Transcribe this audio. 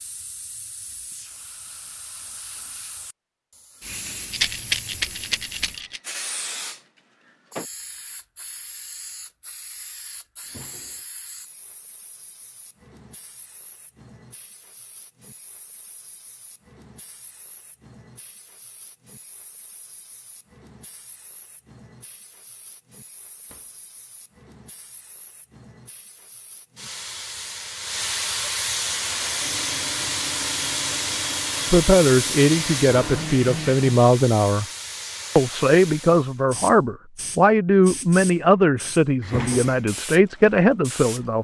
Propellers aiding to get up a speed of 70 miles an hour. People say because of our harbor. Why do many other cities of the United States get ahead of Philadelphia?